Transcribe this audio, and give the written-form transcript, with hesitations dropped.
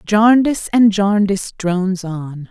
Jaundice and jaundice drones on.